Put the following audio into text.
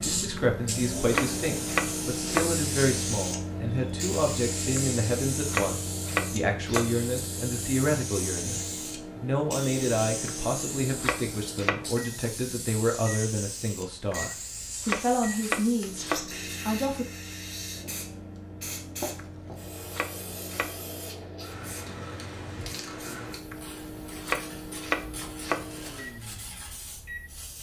This discrepancy is quite distinct, but still it is very small, and had two objects sitting in the heavens at once, the actual Uranus and the theoretical Uranus. No unaided eye could possibly have distinguished them or detected that they were other than a single star. He fell on his knees and offered.